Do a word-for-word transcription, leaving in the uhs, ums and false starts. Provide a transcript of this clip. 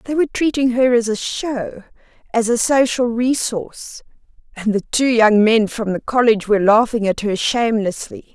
They were treating her as a show, as a social resource, and the two young men from the college were laughing at her shamelessly.